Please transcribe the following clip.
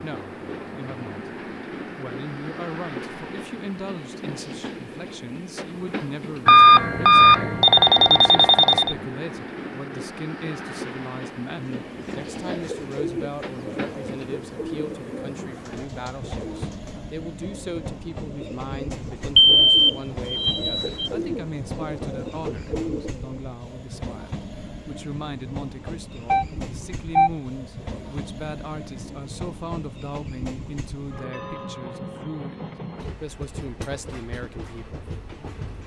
No, you have not. Well, you are right, for if you indulged in such reflections, you would never reach the principle, which is to the speculator, what the skin is to civilized men. Next time Mr. Roosevelt or his representatives appeal to the country for new battleships, they will do so to people whose minds have been influenced one way or the other. I think I may aspire to that honor, said Danglars with a smile, which reminded Monte Cristo of the sickly moons which bad artists are so fond of daubing into their pictures of ruin. The purpose was to impress the American people.